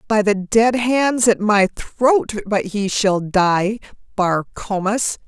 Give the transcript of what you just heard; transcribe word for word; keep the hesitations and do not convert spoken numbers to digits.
By the dead hands at my throat, but he shall die, Bar Comus.